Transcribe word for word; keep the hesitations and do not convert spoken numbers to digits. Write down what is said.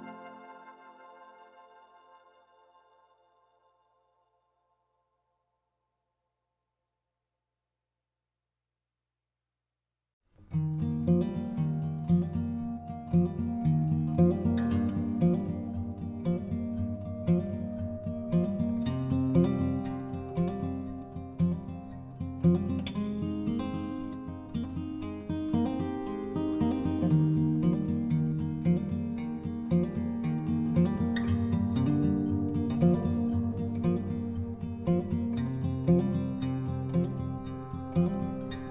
(no speech)